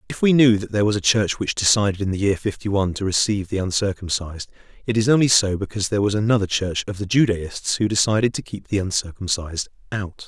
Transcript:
If we knew that there was a church which decided in the year 51 to receive the uncircumcised, it is only so because there was another church of the Judaists who decided to keep the uncircumcised out.